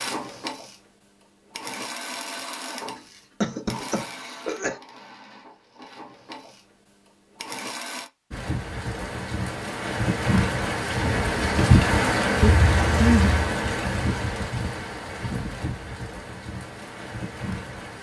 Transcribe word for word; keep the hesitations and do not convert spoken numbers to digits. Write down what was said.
(no speech)